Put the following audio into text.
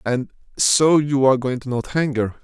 and so you are going to not hunger.